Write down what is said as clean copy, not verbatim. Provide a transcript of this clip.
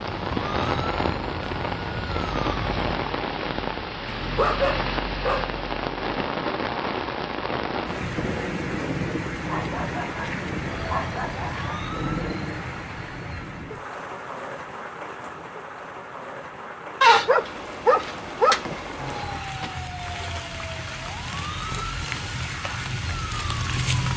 (no speech)